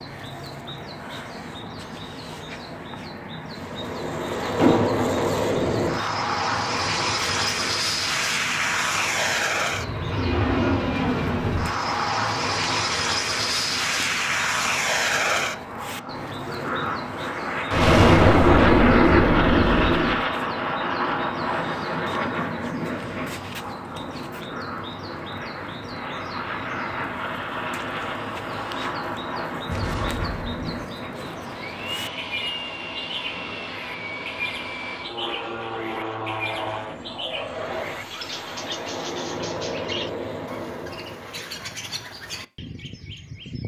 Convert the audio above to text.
(no speech)